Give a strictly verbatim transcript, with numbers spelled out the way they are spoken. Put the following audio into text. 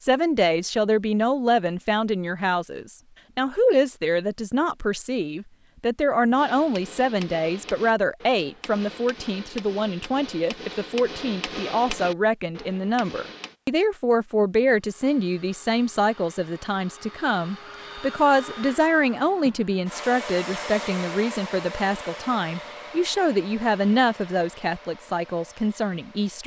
Seven days shall there be no leaven found in your houses. Now who is there that does not perceive that there are not only seven days, but rather eight, from the fourteenth to the one and twentieth, if the fourteenth be also reckoned in the number? He therefore forbear to send you these same cycles of the times to come, because, desiring only to be instructed respecting the reason for the Paschal time, you show that you have enough of those Catholic cycles concerning Easter.